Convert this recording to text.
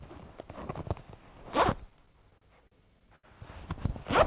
(no speech)